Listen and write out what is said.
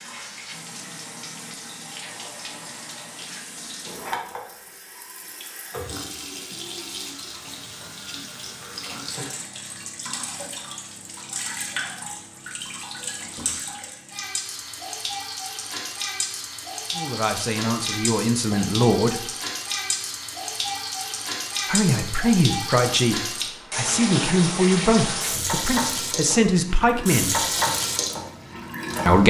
All the right say in answer to your insolent lord. Hurry, I pray you, cried she. I see them coming for you both. The prince has sent his pikemen.